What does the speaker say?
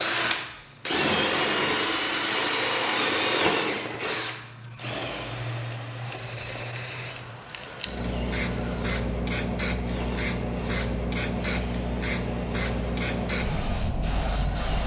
(no speech)